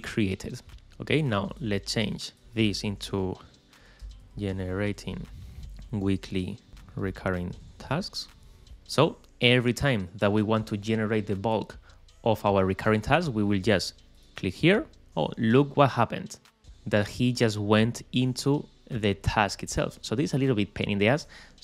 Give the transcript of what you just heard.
created. Okay, now let's change this into generating weekly recurring tasks. So every time that we want to generate the bulk of our recurring tasks, we will just click here. Oh, look what happened, that he just went into the task itself. So this is a little bit pain in the ass.